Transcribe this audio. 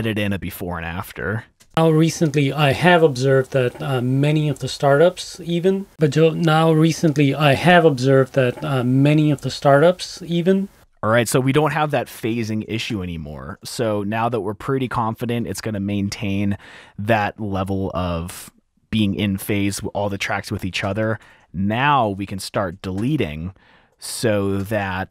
added in a before and after. Now recently I have observed that many of the startups All right, so we don't have that phasing issue anymore. So now that we're pretty confident it's going to maintain that level of being in phase with all the tracks with each other, now we can start deleting so that